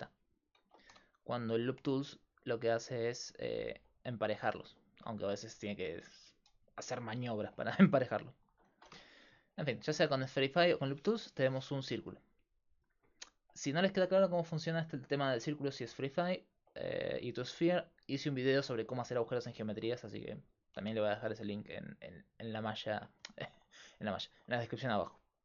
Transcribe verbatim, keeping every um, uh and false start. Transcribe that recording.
está. Cuando el Loop Tools lo que hace es eh, emparejarlos, aunque a veces tiene que hacer maniobras para emparejarlos. En fin, ya sea con Spherify o con Loop Tools, tenemos un círculo. Si no les queda claro cómo funciona este tema del círculo y Spherify eh, y ToSphere, hice un video sobre cómo hacer agujeros en geometrías, así que también le voy a dejar ese link en, en, en la malla, en la malla, en la descripción abajo.